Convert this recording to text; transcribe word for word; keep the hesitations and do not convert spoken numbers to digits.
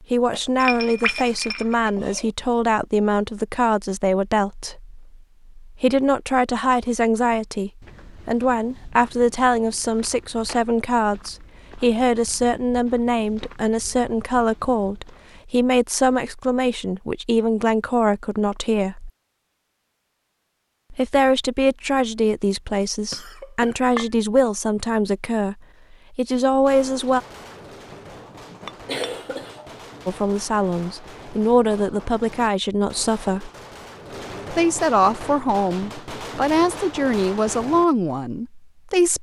He watched narrowly the face of the man as he told out the amount of the cards as they were dealt. He did not try to hide his anxiety, and when, after the telling of some six or seven cards, he heard a certain number named and a certain colour called, he made some exclamation which even Glencora could not hear. If there is to be a tragedy at these places, and tragedies will sometimes occur, it is always as well from the salons, in order that the public eye should not suffer. They set off for home, but as the journey was a long one, they